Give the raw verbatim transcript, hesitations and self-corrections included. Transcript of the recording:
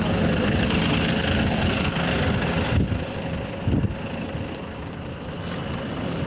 (no speech)